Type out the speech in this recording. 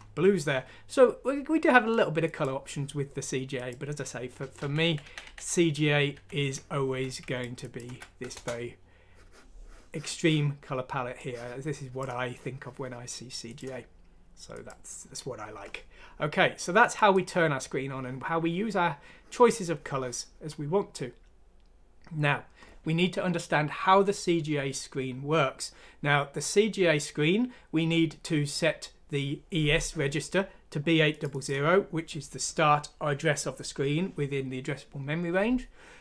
blues there. So we do have a little bit of colour options with the CGA, but as I say, for me, CGA is always going to be this very extreme colour palette here. This is what I think of when I see CGA. So that's what I like. Okay, so that's how we turn our screen on and how we use our choices of colours as we want to. Now, we need to understand how the CGA screen works. Now, the CGA screen, we need to set the ES register to B800, which is the start address of the screen within the addressable memory range.